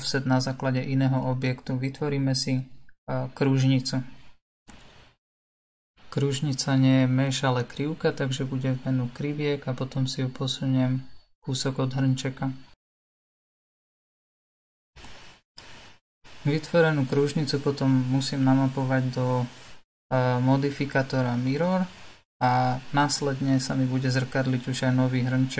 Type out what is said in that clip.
offset na základe iného objektu. Vytvoríme si kružnicu. Kružnica nie je mesh, ale krivka, takže bude v menu kriviek a potom si ju posuniem kúsok od hrnčeka. Vytvorenú kružnicu potom musím namapovať do modifikátora Mirror a následne sa mi bude zrkadliť už aj nový hrnček.